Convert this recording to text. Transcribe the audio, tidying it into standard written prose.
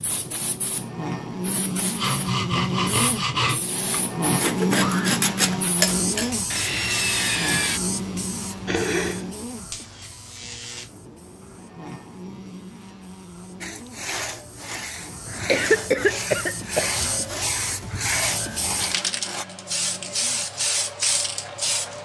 (no speech)